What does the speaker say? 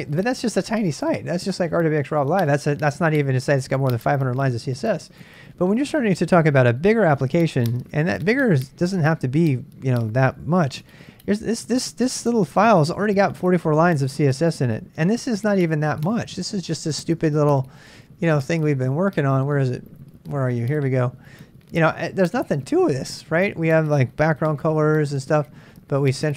But that's just a tiny site. That's just like RWX Raw Live. That's not even a site that's got more than 500 lines of CSS. But when you're starting to talk about a bigger application, and that bigger doesn't have to be, you know, that much. This little file has already got 44 lines of CSS in it, and this is not even that much. This is just a stupid little, you know, thing we've been working on. Where is it? Where are you? Here we go. You know, there's nothing to this, right? We have like background colors and stuff, but we